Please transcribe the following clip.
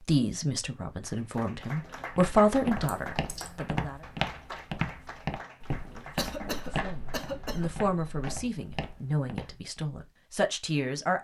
These, Mr. Robinson informed him, were father and daughter, but the latter and the former for receiving it, knowing it to be stolen. Such tears are